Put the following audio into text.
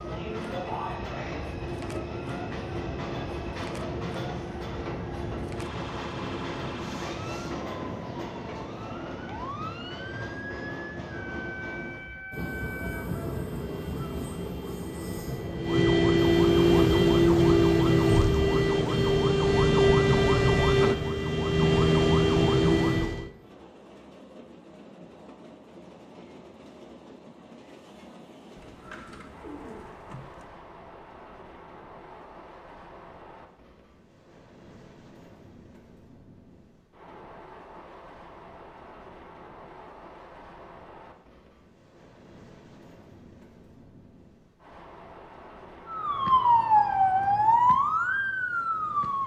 (no speech)